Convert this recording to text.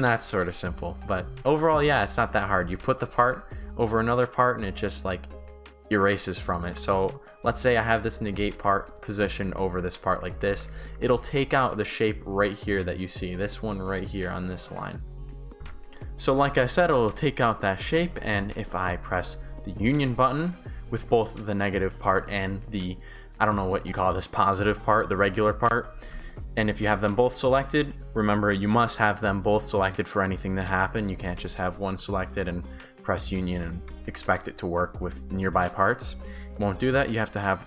That's sort of simple, but overall, yeah, it's not that hard. You put the part over another part and it just like erases from it. So let's say I have this negate part positioned over this part like this. It'll take out the shape right here that you see, this one right here on this line. So like I said, it'll take out that shape, and if I press the union button with both the negative part and the, I don't know what you call this, positive part, the regular part, and if you have them both selected, remember you must have them both selected for anything to happen. You can't just have one selected and press union and expect it to work with nearby parts. It won't do that. You have to have